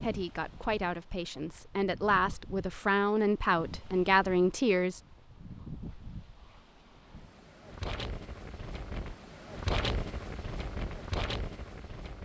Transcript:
Hetty got quite out of patience, and at last, with a frown and pout and gathering tears,